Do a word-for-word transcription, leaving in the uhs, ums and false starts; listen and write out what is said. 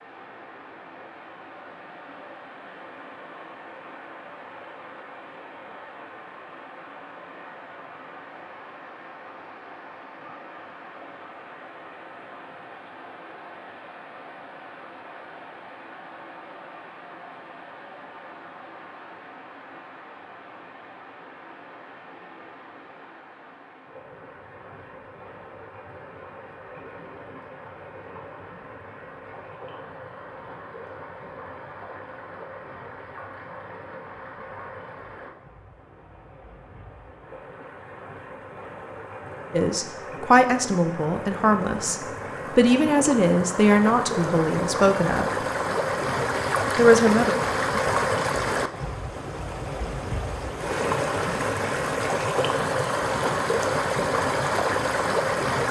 Is quite estimable and harmless, but even as it is, they are not to be bullied and spoken of. There was another.